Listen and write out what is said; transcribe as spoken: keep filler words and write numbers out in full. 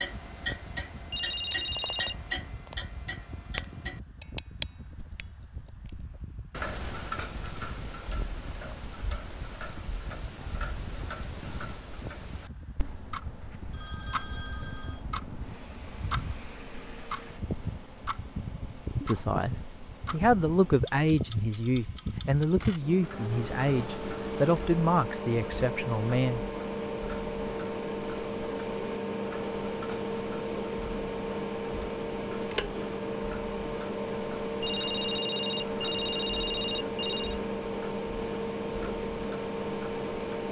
Exercised. He had the look of age in his youth, and the look of youth in his age, that often marks the exceptional man.